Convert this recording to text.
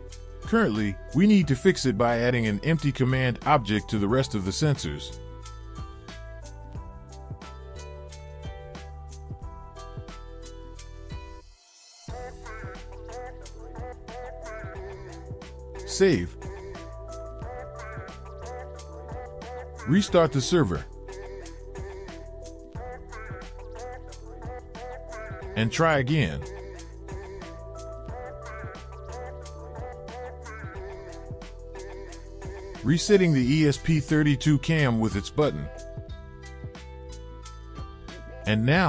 Currently, we need to fix it by adding an empty command object to the rest of the sensors. Save. Restart the server. And try again. Resetting the ESP32 cam with its button. And now